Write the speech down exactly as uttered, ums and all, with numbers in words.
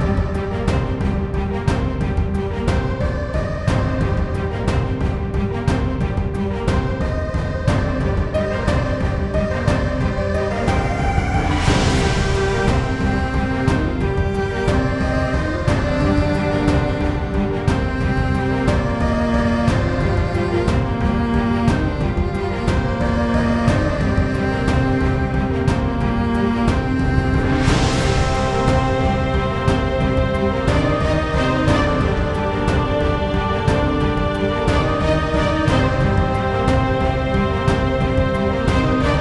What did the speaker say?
(no speech)